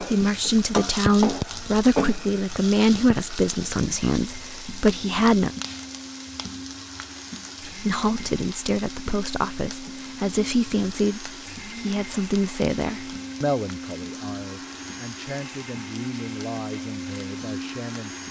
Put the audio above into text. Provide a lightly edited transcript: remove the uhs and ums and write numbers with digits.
They marched into the town rather quickly, like a man who has business on his hands, but he had none, and halted and stared at the post office, as if he fancied he had something to say there. Melancholy Isle, enchanted and dreaming lies in her by Shannon